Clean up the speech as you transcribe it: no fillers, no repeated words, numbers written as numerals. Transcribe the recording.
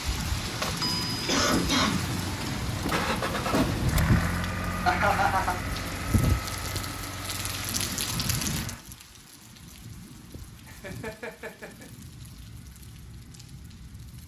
(no speech)